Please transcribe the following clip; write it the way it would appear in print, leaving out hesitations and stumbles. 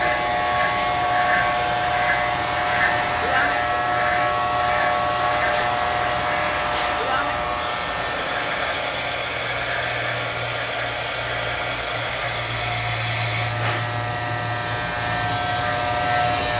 (no speech)